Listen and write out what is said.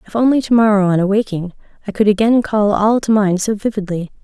If only tomorrow on awaking I could again call all to mind so vividly,